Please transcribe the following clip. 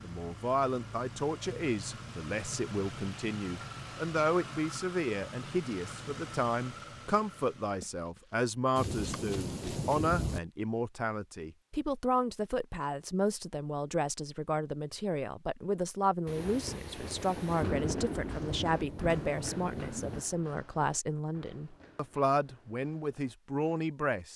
The more violent thy torture is, the less it will continue, and though it be severe and hideous for the time, comfort thyself as martyrs do, honour and immortality. People thronged the footpaths, most of them well dressed as regarded the material, but with a slovenly looseness which struck Margaret as different from the shabby, threadbare smartness of a similar class in London. The flood, when with his brawny breast